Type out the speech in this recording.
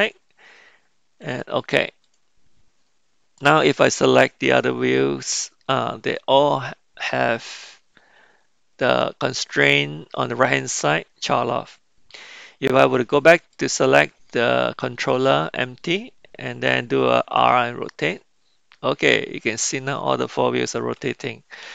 right? And okay. Now if I select the other views, they all have the constraint on the right hand side, child of. If I were to go back to select the controller empty and then do a R and rotate, okay, you can see now all the 4 views are rotating.